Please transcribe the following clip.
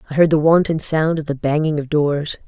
I heard the wanton sound of the banging of doors.